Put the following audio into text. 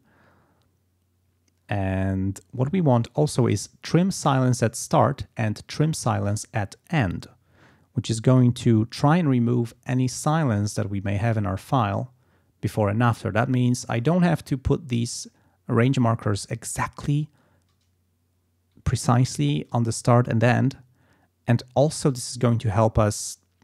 And what we want also is trim silence at start and trim silence at end, which is going to try and remove any silence that we may have in our file before and after. That means I don't have to put these range markers precisely on the start and end. And also this is going to help us